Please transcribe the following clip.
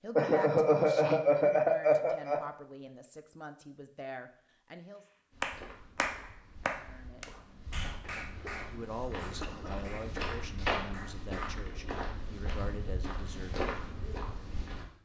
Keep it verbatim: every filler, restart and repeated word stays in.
He'll go back to bush sheep if he learned to pen properly in the six months he was there, and he'll learn it. He would always, by a large portion of the members of that church, be regarded as a deserter.